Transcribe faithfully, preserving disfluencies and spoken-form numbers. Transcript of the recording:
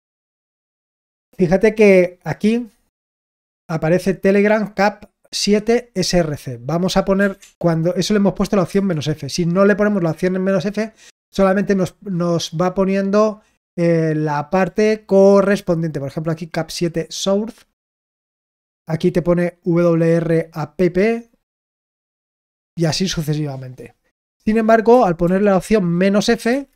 Fíjate que aquí aparece Telegram Cap siete S R C. Vamos a poner, cuando eso le hemos puesto la opción menos F. Si no le ponemos la opción en menos F, solamente nos, nos va poniendo eh, la parte correspondiente. Por ejemplo, aquí Cap siete Source. Aquí te pone W R app y así sucesivamente. Sin embargo, al ponerle la opción menos F,